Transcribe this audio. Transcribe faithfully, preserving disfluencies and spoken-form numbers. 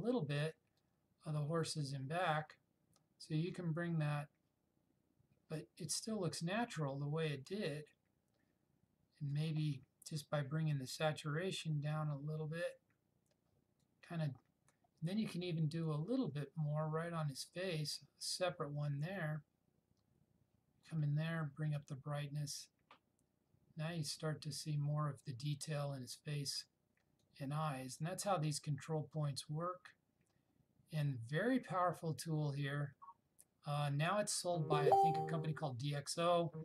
a little bit of the horses in back, so you can bring that, but it still looks natural the way it did. And maybe just by bringing the saturation down a little bit, kind of, then you can even do a little bit more right on his face, a separate one there. Come in there, bring up the brightness. Now you start to see more of the detail in his face and eyes, and that's how these control points work. And very powerful tool here. Uh, now it's sold by, I think, a company called D X O.